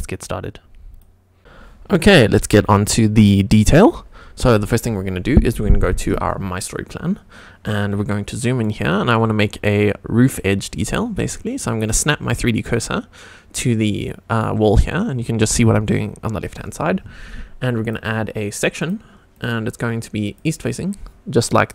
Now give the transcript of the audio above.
Let's get started. Okay, let's get on to the detail. So the first thing we're going to do is we're going to go to our My Story plan, and we're going to zoom in here, and I want to make a roof edge detail basically. So I'm going to snap my 3D cursor to the wall here, and you can just see what I'm doing on the left hand side. And we're going to add a section, and it's going to be east facing, just like